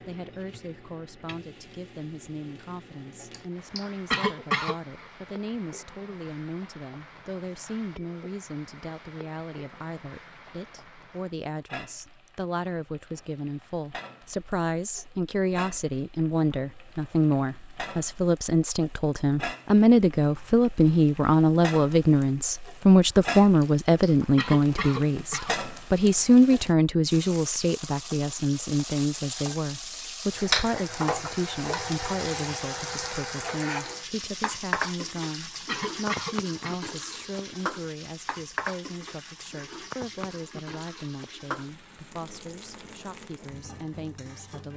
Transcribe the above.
They had urged their correspondent to give them his name in confidence, and this morning's letter had brought it. But the name was totally unknown to them, though there seemed no reason to doubt the reality of either it or the address, the latter of which was given in full. Surprise and curiosity and wonder, nothing more, as Philip's instinct told him. A minute ago Philip and he were on a level of ignorance, from which the former was evidently going to be raised. But he soon returned to his usual state of acquiescence in things as they were, which was partly constitutional and partly the result of his quicker training. He took his hat and was gone, not heeding Alice's shrill inquiry as to his clothes and his ruffled shirt. Full of letters that arrived in Monkshaven, the Fosters, shopkeepers, and bankers had the